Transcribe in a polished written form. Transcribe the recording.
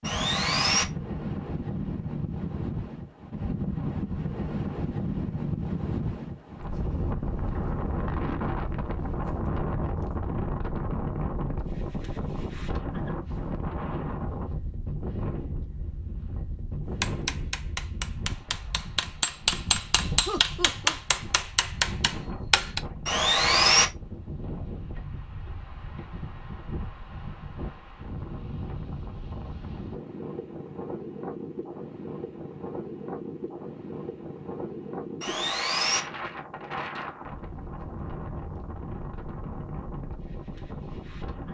(no speech)